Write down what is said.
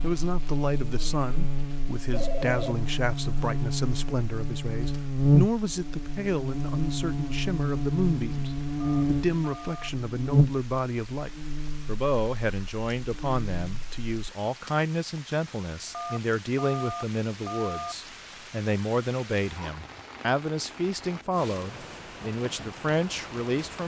It was not the light of the sun, with his dazzling shafts of brightness and the splendor of his rays, nor was it the pale and uncertain shimmer of the moonbeams, the dim reflection of a nobler body of light. Rabot had enjoined upon them to use all kindness and gentleness in their dealing with the men of the woods, and they more than obeyed him. Ravenous feasting followed, in which the French, released from